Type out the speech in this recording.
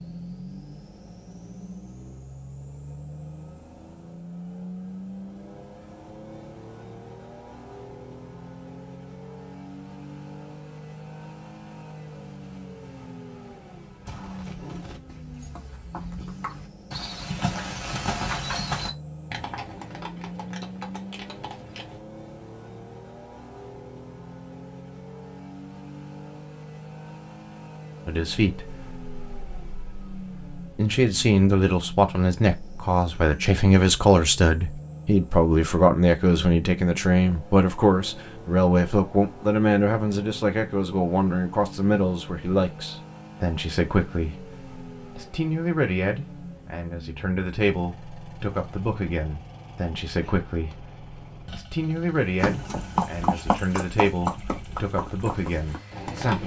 At his feet, and she had seen the little spot on his neck caused by the chafing of his collar stud. He'd probably forgotten the echoes when he'd taken the train, but of course, the railway folk won't let a man who happens to dislike echoes go wandering across the meadows where he likes. Then she said quickly, "Is tea nearly ready, Ed?" And as he turned to the table, he took up the book again. Then she said quickly, "Is tea nearly ready, Ed?" And as he turned to the table, he took up the book again. Sample